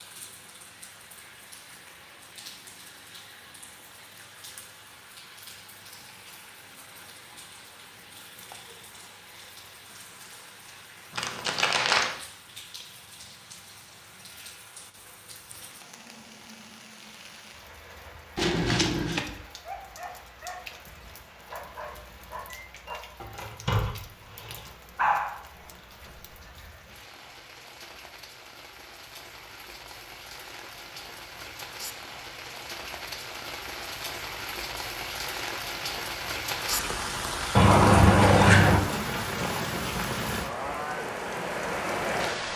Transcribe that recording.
(no speech)